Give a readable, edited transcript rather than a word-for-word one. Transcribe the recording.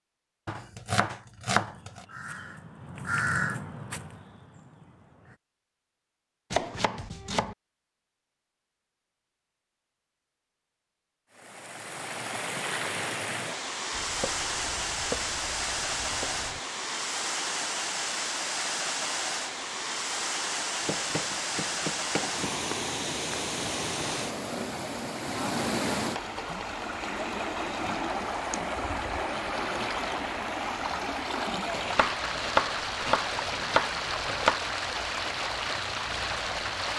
(no speech)